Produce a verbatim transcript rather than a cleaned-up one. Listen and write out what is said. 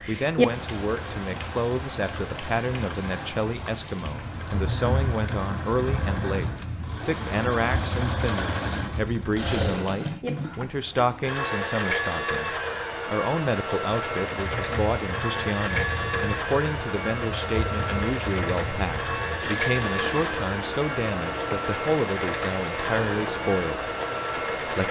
We then yeah. went to work to make clothes after the pattern of the Netchelli Eskimo, and the sewing went on early and late. Thick anoraks and thin ones, heavy breeches and light, yep. winter stockings and summer stockings. Our own medical outfit, which was bought in Cristiano, and according to the vendor's statement unusually well packed, became in a short time so damaged that the whole of it is now entirely spoiled.